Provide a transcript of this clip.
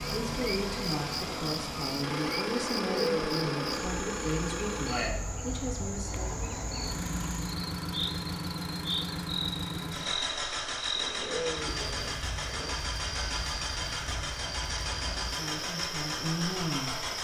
Este último acto corresponde a uma semana de reunião com critérios de vida, which has been established.